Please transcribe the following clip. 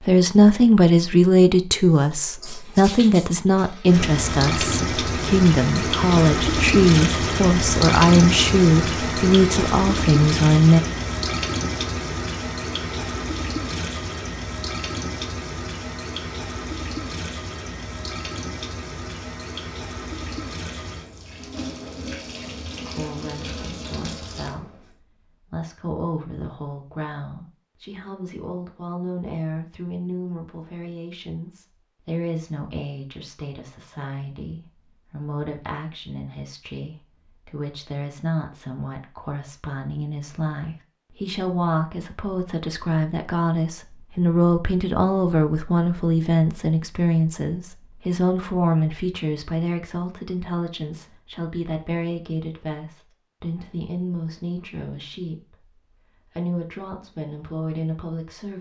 There is nothing but is related to us, nothing that does not interest us. Kingdom, college, tree, horse, or iron shoe, the needs of all things are met. Let's go over the whole ground. She hums the old well-known air through innumerable variations. There is no age or state of society, or mode of action in history, to which there is not somewhat corresponding in his life. He shall walk as the poets have described that goddess, in a robe painted all over with wonderful events and experiences. His own form and features by their exalted intelligence shall be that variegated vest, into the inmost nature of a sheep. I knew a draughtsman employed in a public service